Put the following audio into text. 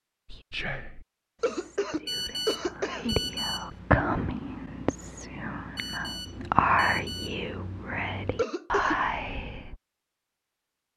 DJ. Radio coming soon. Are you ready?